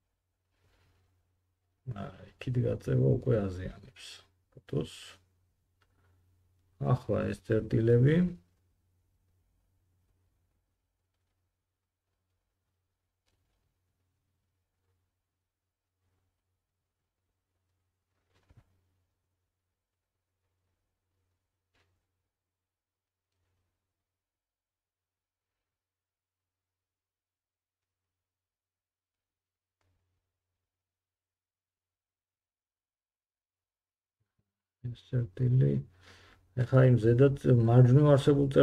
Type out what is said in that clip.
კიდე გაწევა უკვე აზიანებს ფოტოს. ახლა ეს წერტილები წერტილი ახლა იმ ზედად მარჯვნივ არსებულ